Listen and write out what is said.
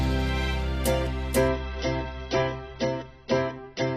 (no speech)